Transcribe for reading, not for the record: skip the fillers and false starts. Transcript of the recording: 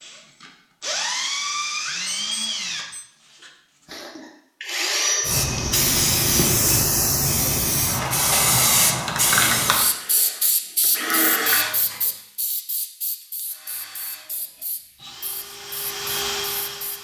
(no speech)